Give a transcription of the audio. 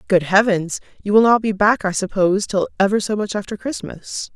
Good heavens, you will not be back, I suppose, till ever so much after Christmas.